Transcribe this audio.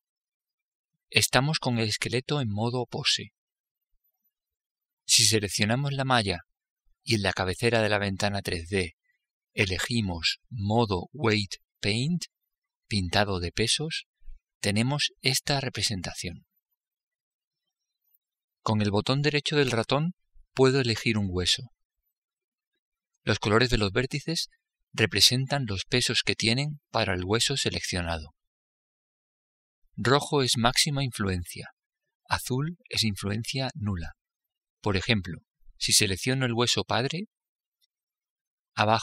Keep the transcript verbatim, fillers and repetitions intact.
Estamos con el esqueleto en modo pose. Si seleccionamos la malla y en la cabecera de la ventana tres D elegimos modo Weight Paint, pintado de pesos, tenemos esta representación. Con el botón derecho del ratón puedo elegir un hueso. Los colores de los vértices representan los pesos que tienen para el hueso seleccionado. Rojo es máxima influencia, azul es influencia nula. Por ejemplo, si selecciono el hueso padre, abajo